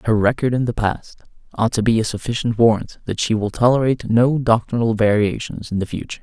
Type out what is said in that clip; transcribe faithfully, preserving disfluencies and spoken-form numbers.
Her record in the past ought to be a sufficient warrant that she will tolerate no doctrinal variations in the future.